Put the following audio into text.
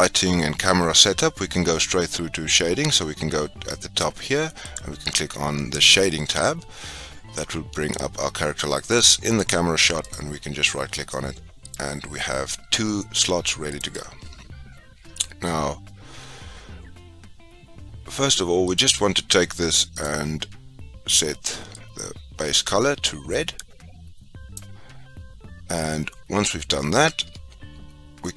lighting and camera setup, we can go straight through to shading. So we can go at the top here and we can click on the shading tab. That will bring up our character like this in the camera shot, and we can just right click on it and we have 2 slots ready to go. Now, first of all, we just want to take this and set the base color to red. And once we've done that, we